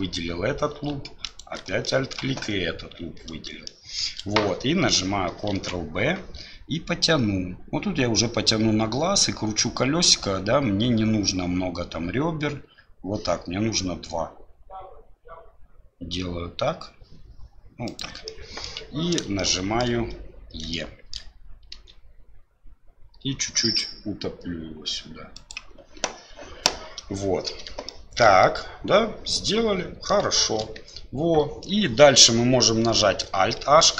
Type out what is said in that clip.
Выделил этот луп. Опять Alt-клик и этот луп выделил. Вот. И нажимаю Ctrl-B и потяну. Вот тут я уже потяну на глаз и кручу колесико. Да, мне не нужно много там ребер. Вот так. Мне нужно 2. Делаю так. Вот так. И нажимаю E. И чуть-чуть утоплю его сюда. Вот. Так, да, сделали. Хорошо. Вот. И дальше мы можем нажать Alt-H